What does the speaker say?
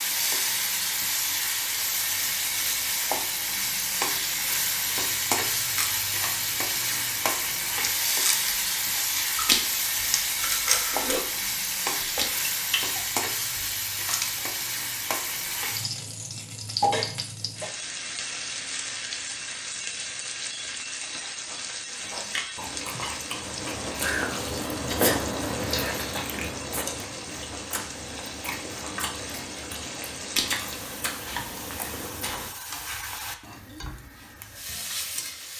(no speech)